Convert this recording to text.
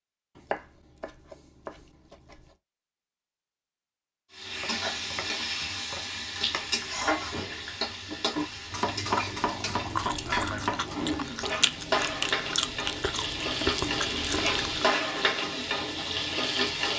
(no speech)